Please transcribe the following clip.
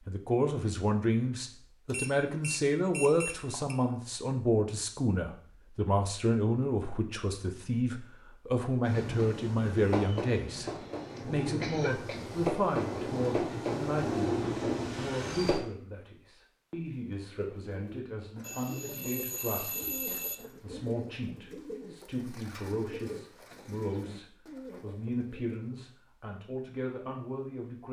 In the course of his wanderings, that American sailor worked for some months on board a schooner, the master and owner of which was the thief of whom I had heard in my very young days. Makes it more refined, more enlightened, more Lutheran, that is. He is represented as an unmitigated rascal, a small cheat, stupidly ferocious, morose, was mean appearance, and altogether unworthy of the